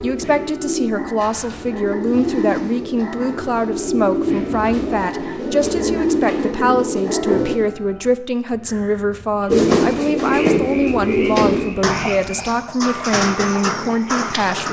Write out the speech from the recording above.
You expected to see her colossal figure loom through that reeking blue cloud of smoke from frying fat, just as you expect the Palisades to appear through a drifting Hudson River fog. I believe I was the only one who longed for Boudicca to stalk from her frame bringing the corned beef hash